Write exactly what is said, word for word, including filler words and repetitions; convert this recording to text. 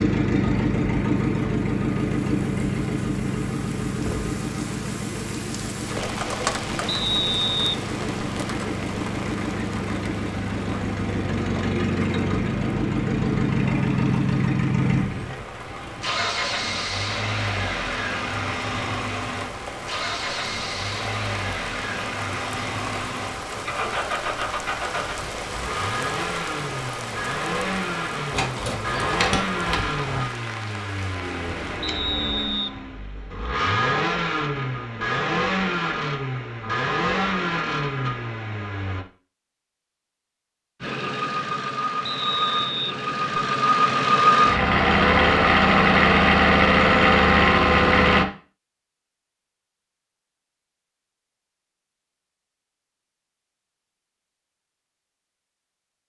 (no speech)